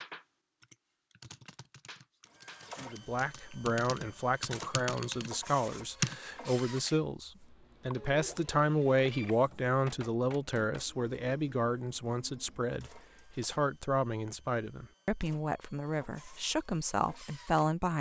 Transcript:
The black, brown, and flaxen crowns of the scholars over the sills. And to pass the time away he walked down to the level terrace where the Abbey gardens once had spread, his heart throbbing in spite of him. Dripping wet from the river, shook himself, and fell in behind